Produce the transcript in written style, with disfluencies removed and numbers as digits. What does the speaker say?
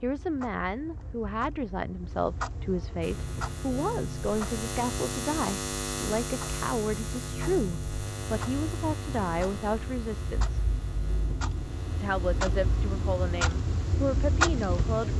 Here's a man who had resigned himself to his fate, who was going to the scaffold to die. Like a coward, it is true, but he was about to die without resistance. Tablet, as if to recall the name. For Peppino, called